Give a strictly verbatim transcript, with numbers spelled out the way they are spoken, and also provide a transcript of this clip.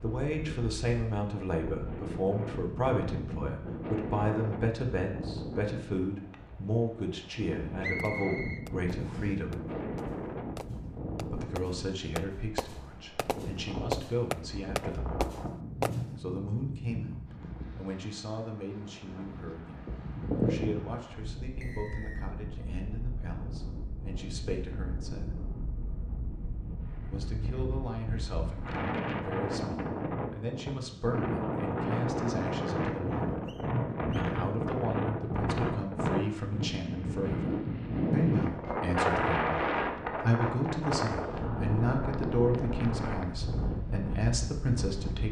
The wage for the same amount of labour performed for a private employer would buy them better beds, better food, more good cheer, and above all, greater freedom. But the girl said she had her pigs to watch, and she must go and see after them. So the moon came out, and when she saw the maiden she knew her again, for she had watched her sleeping both in the cottage and in the palace, and she spake to her and said, was to kill the lion herself and cut him very small, and then she must burn him and cast his ashes into the water, and out of the water the prince would come free from enchantment forever. Very well, answered the girl. I will go to the city and knock at the door of the king's palace, and ask the princess to take